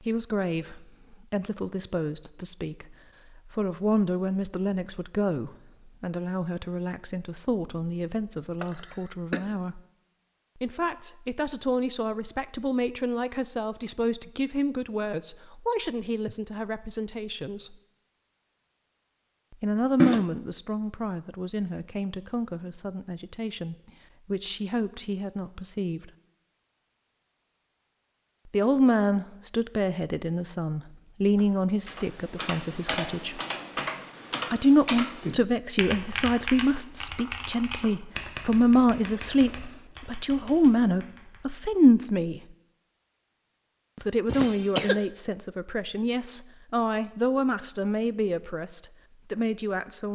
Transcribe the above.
He was grave, and little disposed to speak, full of wonder when Mr. Lennox would go, and allow her to relax into thought on the events of the last quarter of an hour. In fact, if that attorney saw a respectable matron like herself disposed to give him good words, why shouldn't he listen to her representations? In another moment the strong pride that was in her came to conquer her sudden agitation, which she hoped he had not perceived. The old man stood bareheaded in the sun, leaning on his stick at the front of his cottage. "I do not want to vex you, and besides we must speak gently, for mamma is asleep, but your whole manner offends me." "That it was only your innate sense of oppression, yes, I, though a master, may be oppressed, that made you act so